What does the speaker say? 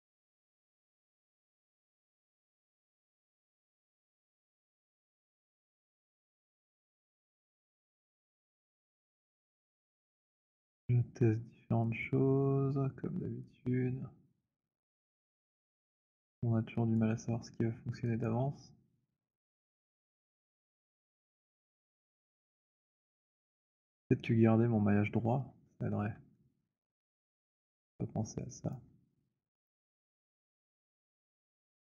Je teste différentes choses, comme d'habitude. On a toujours du mal à savoir ce qui va fonctionner d'avance. Peut-être que garder mon maillage droit, ça aiderait. Faut penser à ça.